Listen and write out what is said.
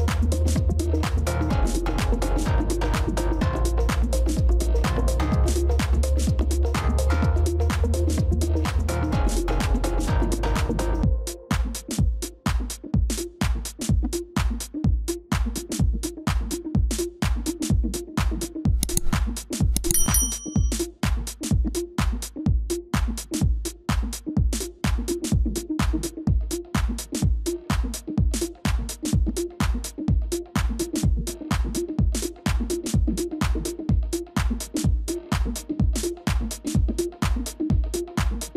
(no speech)